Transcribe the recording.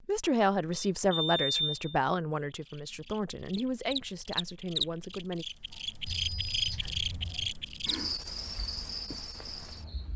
Mr. Hale had received several letters from Mr. Bell and 1 or 2 from Mr. Thornton, and he was anxious to ascertain at once a good many